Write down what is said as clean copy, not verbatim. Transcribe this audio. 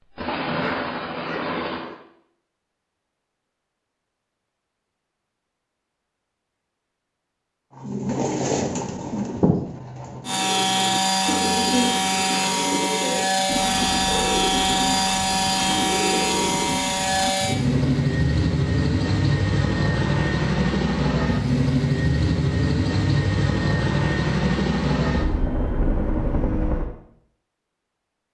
(no speech)